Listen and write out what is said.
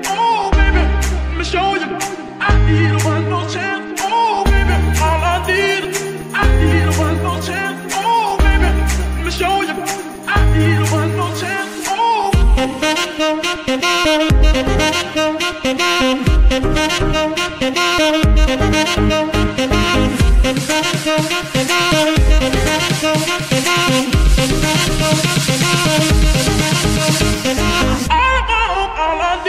Oh baby, let me show you. I need a one more chance. Oh baby, all I need. I need a one more chance. Oh baby, let me show you. I need a one more chance. Oh.